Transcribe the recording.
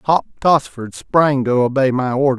Hop Tossford sprang to obey my order.